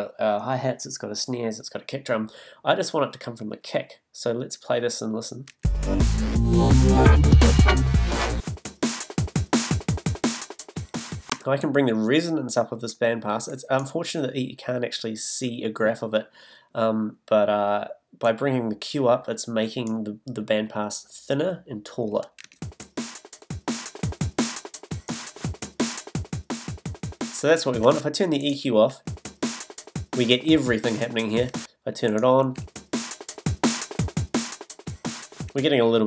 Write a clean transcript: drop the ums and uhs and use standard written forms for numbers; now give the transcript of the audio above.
hi-hats, it's got a snares, it's got a kick drum. I just want it to come from a kick. So let's play this and listen. I can bring the resonance up of this bandpass. It's unfortunate that you can't actually see a graph of it, but by bringing the Q up, it's making the bandpass thinner and taller. So that's what we want. If I turn the EQ off, we get everything happening here. If I turn it on, we're getting a little